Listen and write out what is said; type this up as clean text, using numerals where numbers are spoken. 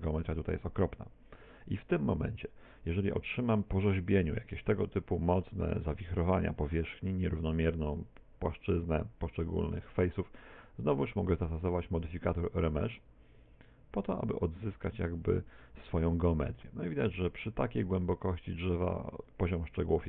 geometria tutaj jest okropna. I w tym momencie, jeżeli otrzymam po rzeźbieniu jakieś tego typu mocne zawichrowania powierzchni, nierównomierną płaszczyznę poszczególnych face'ów, znowuż mogę zastosować modyfikator remesh po to, aby odzyskać jakby swoją geometrię. No i widać, że przy takiej głębokości drzewa poziom szczegółów